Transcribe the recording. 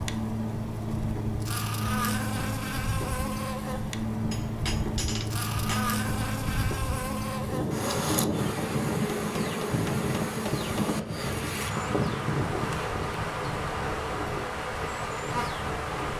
(no speech)